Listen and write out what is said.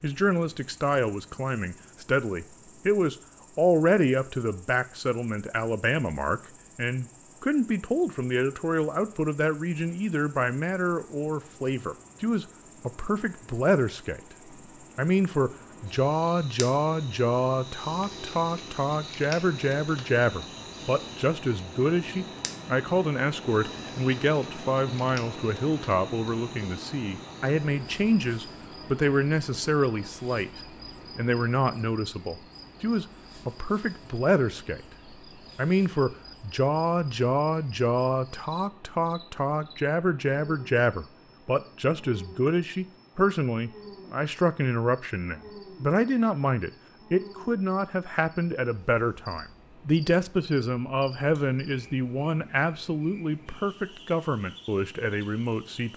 His journalistic style was climbing steadily. It was already up to the Back Settlement, Alabama mark, and couldn't be told from the editorial output of that region either by matter or flavor. He was a perfect blatherskite. I mean, for jaw, talk, jabber, but just as good as she. I called an escort, and we galloped 5 miles to a hilltop overlooking the sea. I had made changes, but they were necessarily slight, and they were not noticeable. He was a perfect blatherskite. I mean, for jaw, talk, jabber, but just as good as she. Personally, I struck an interruption now, but I did not mind it. It could not have happened at a better time. The despotism of heaven is the one absolutely perfect government established at a remote seat